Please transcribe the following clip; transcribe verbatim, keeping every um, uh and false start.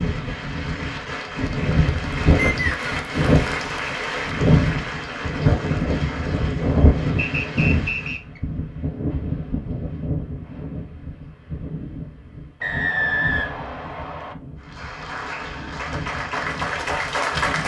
(no speech)